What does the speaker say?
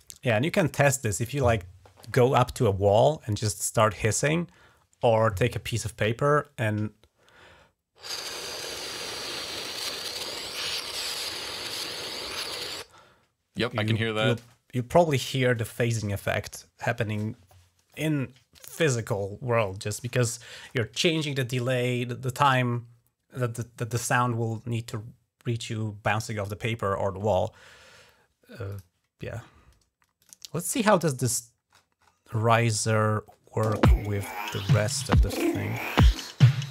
Yeah, and you can test this if you like go up to a wall and just start hissing, or take a piece of paper and yep, I can hear that. You probably hear the phasing effect happening in physical world, just because you're changing the delay, the time that the sound will need to reach you bouncing off the paper or the wall. Yeah. Let's see how does this riser work with the rest of the thing.